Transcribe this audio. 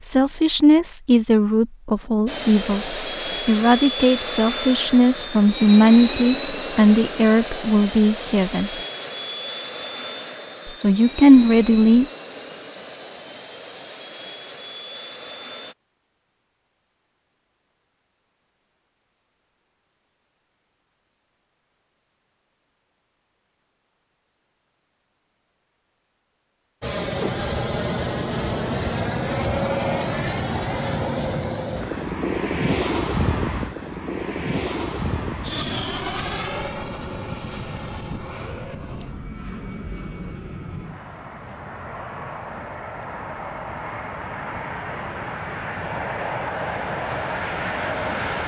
Selfishness is the root of all evil. Eradicate selfishness from humanity and the earth will be heaven. So you can readily